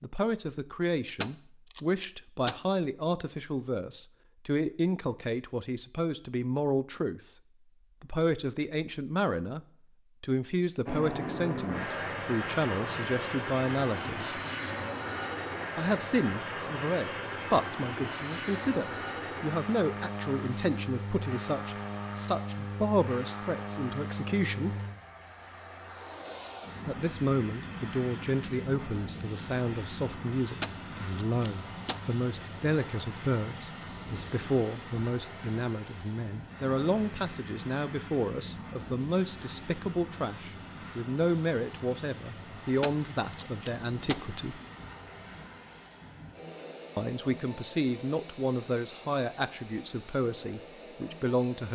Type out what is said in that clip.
The poet of the creation wished by highly artificial verse to inculcate what he supposed to be moral truth. The poet of the ancient mariner to infuse the poetic sentiment through channels suggested by analysis. I have sinned, c'est vrai, but, my good sir, consider, you have no actual intention of putting such barbarous threats into execution. At this moment the door gently opens to the sound of soft music, and lo, the most delicate of birds is before the most enamoured of men. There are long passages now before us of the most despicable trash, with no merit whatever beyond that of their antiquity. We can perceive not one of those higher attributes of poesy which belong to